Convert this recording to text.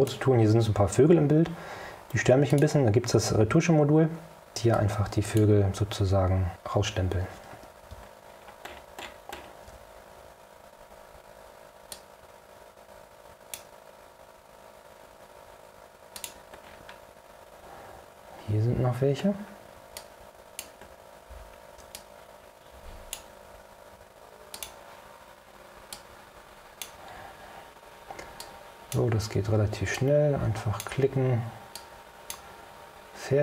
zu tun. Hier sind so ein paar Vögel im Bild, die stören mich ein bisschen. Da gibt es das Retuschemodul, hier einfach die Vögel sozusagen rausstempeln. Hier sind noch welche. So, das geht relativ schnell. Einfach klicken.